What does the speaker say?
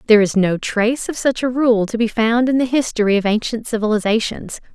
There is no trace of such a rule to be found in the history of ancient civilizations,